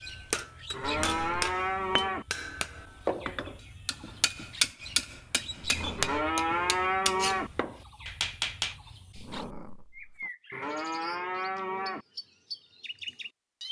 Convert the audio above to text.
(no speech)